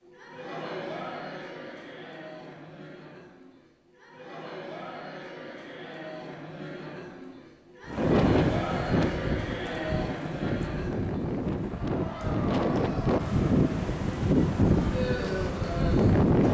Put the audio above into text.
(no speech)